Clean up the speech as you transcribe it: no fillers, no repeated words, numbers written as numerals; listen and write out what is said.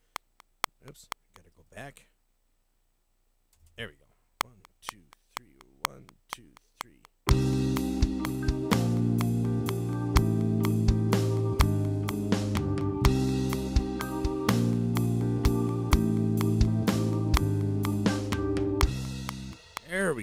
Oops, gotta go back. There we go. 1, 2, 3. 1, 2, 3. There we